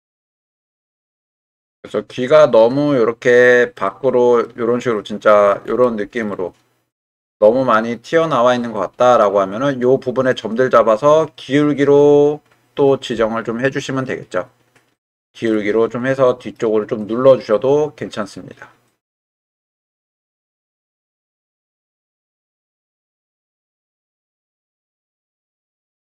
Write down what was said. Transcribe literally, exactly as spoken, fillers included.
그래서 귀가 너무 이렇게 밖으로 이런 식으로 진짜 이런 느낌으로 너무 많이 튀어나와 있는 것 같다라고 하면은 이 부분에 점들 잡아서 기울기로 또 지정을 좀 해주시면 되겠죠. 기울기로 좀 해서 뒤쪽으로 좀 눌러주셔도 괜찮습니다.